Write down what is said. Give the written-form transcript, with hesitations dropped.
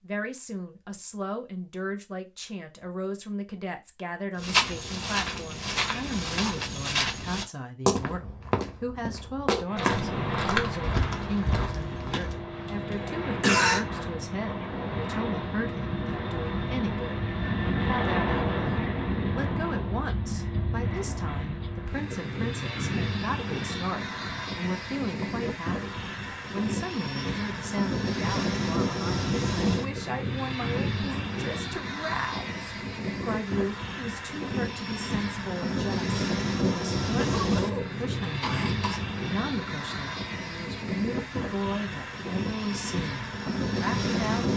Very soon a slow and dirge-like chant arose from the cadets gathered on the station platform. I am the youngest daughter of Katsai the Immortal, who has 12 daughters and rules over the kingdoms of the earth. After 2 or 3 strokes to his head, Ratola heard him without doing any good and called out angrily, "Let go at once!" By this time, the prince and princess had got a good start and were feeling quite happy, when suddenly they heard the sound of a gallop far behind. "I wish I'd worn my old blue dress to rags," cried Ruth, who was too hurt to be sensible or just. It was hardly an old push-hanging rose, beyond the cushion, the most beautiful boy that ever was seen, wrapped about